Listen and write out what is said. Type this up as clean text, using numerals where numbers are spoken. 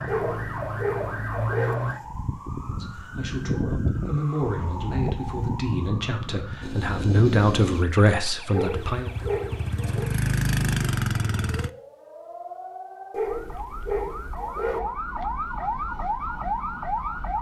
I shall draw up a memorial and lay it before the dean and chapter, and have no doubt of redress from that pile.